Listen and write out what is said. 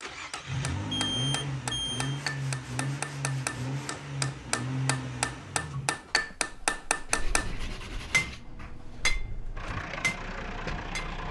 (no speech)